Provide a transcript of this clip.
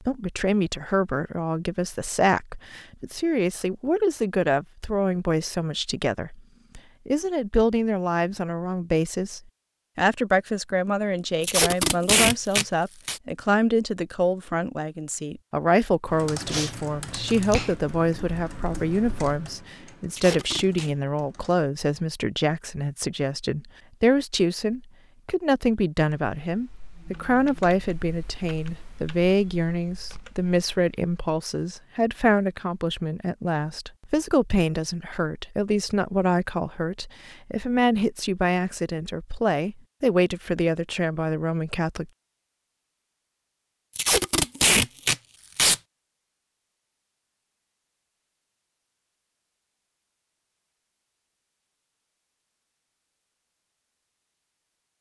Don't betray me to Herbert, or I'll give us the sack. But seriously, what is the good of throwing boys so much together? Isn't it building their lives on a wrong basis? After breakfast, Grandmother and Jake and I bundled ourselves up and climbed into the cold front wagon seat. A rifle corps was to be formed. She hoped that the boys would have proper uniforms, instead of shooting in their old clothes, as Mr. Jackson had suggested. There was Tewson. Could nothing be done about him? The crown of life had been attained. The vague yearnings, the misread impulses, had found accomplishment at last. Physical pain doesn't hurt, at least not what I call hurt. If a man hits you by accident or play. They waited for the other tram by the Roman Catholic